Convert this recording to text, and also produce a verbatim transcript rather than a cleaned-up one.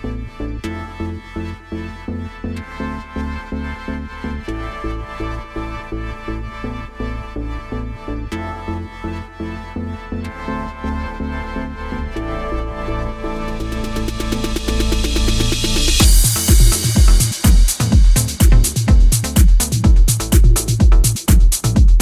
(no speech)